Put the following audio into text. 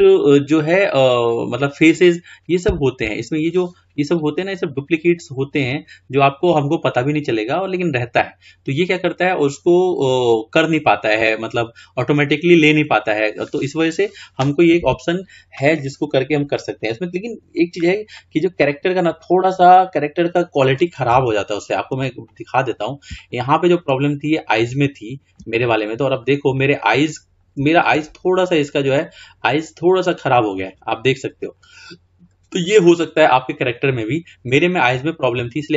जो है मतलब फेसेस ये सब होते हैं इसमें, ये सब होते हैं ना, ये सब डुप्लीकेट्स होते हैं जो हमको पता भी नहीं चलेगा और लेकिन रहता है। तो ये क्या करता है, उसको कर नहीं पाता है, मतलब ऑटोमेटिकली ले नहीं पाता है। तो इस वजह से हमको ये एक ऑप्शन है जिसको करके हम कर सकते हैं इसमें। लेकिन एक चीज है कि जो कैरेक्टर का ना थोड़ा सा कैरेक्टर का क्वालिटी खराब हो जाता है उससे। आपको मैं दिखा देता हूँ। यहाँ पे जो प्रॉब्लम थी आईज में थी मेरे वाले में, तो और अब देखो मेरा आईज थोड़ा सा, इसका जो है आईज थोड़ा सा खराब हो गया है, आप देख सकते हो। तो ये हो सकता है आपके कैरेक्टर में भी। मेरे में आईज में प्रॉब्लम थी इसलिए